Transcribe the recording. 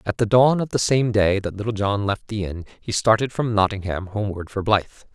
At the dawn of the same day that Little John left the inn, he started from Nottingham homeward for Blyth.